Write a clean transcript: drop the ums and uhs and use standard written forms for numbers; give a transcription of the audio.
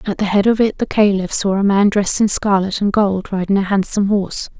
At the head of it the Caliph saw a man dressed in scarlet and gold riding a handsome horse.